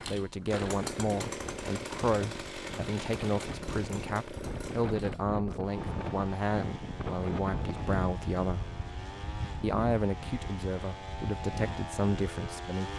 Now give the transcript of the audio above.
They were together once more, and Crow, having taken off his prison cap, held it at arm's length with one hand, while he wiped his brow with the other. The eye of an acute observer would have detected some difference, but in